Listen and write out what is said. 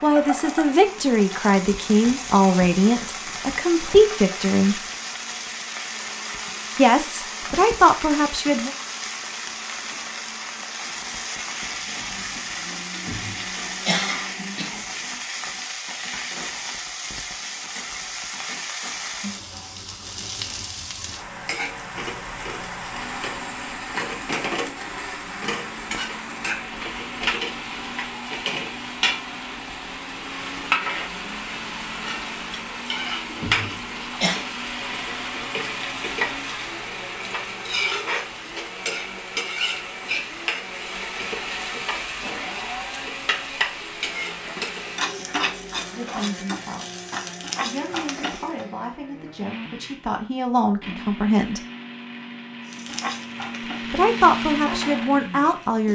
"Why, this is a victory!" cried the king, all radiant. "A complete victory!" "Yes, but I thought perhaps you had..." The young man started laughing at the joke which he thought he alone could comprehend. "But I thought perhaps you had worn out all your